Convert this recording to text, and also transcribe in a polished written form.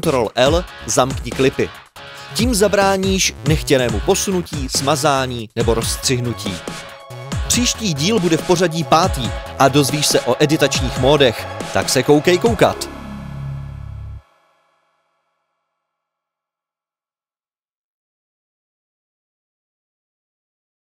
Ctrl+L zamkni klipy. Tím zabráníš nechtěnému posunutí, smazání nebo rozstřihnutí. Příští díl bude v pořadí 5. a dozvíš se o editačních módech, tak se koukej koukat.